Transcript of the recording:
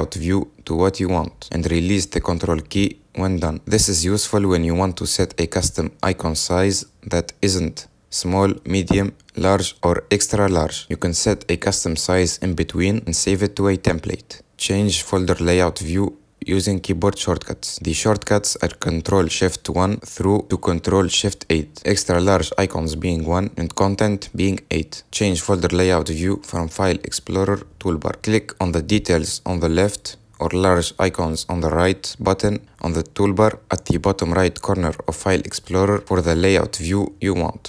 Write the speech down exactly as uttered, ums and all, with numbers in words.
hot view to what you want and release the control key when done. This is useful when you want to set a custom icon size that isn't small, medium, large or extra large. You can set a custom size in between and save it to a template. Change folder layout view using keyboard shortcuts. The shortcuts are control shift one through to control shift eight, extra large icons being one and content being eight. Change folder layout view from File Explorer toolbar. Click on the details on the left or large icons on the right button on the toolbar at the bottom right corner of File Explorer for the layout view you want.